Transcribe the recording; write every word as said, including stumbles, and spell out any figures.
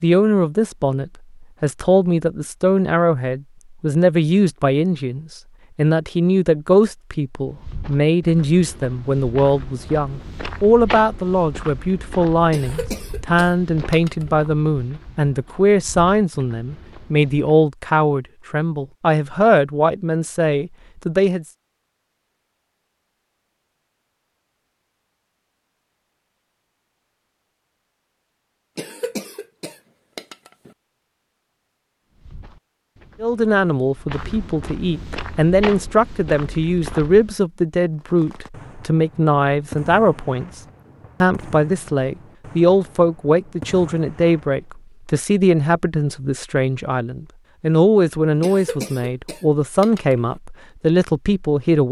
The owner of this bonnet has told me that the stone arrowhead was never used by Indians, and that he knew that ghost people made and used them when the world was young. All about the lodge were beautiful linings, tanned and painted by the moon, and the queer signs on them made the old coward tremble. I have heard white men say that they had killed an animal for the people to eat, and then instructed them to use the ribs of the dead brute to make knives and arrow points. Camped by this lake, the old folk wake the children at daybreak to see the inhabitants of this strange island, and always when a noise was made or the sun came up, the little people hid away